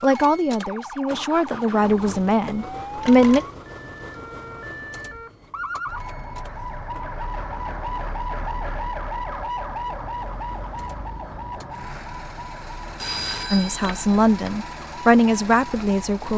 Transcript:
Like all the others, he was sure that the rider was a man. His house in London, running as rapidly as her